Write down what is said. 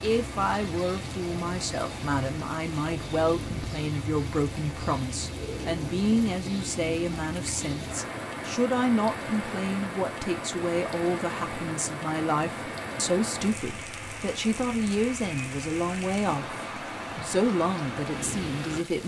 If I were a fool myself, madam, I might well complain of your broken promise, and being, as you say, a man of sense, should I not complain of what takes away all the happiness of my life? So stupid that she thought a year's end was a long way off, so long that it seemed as if it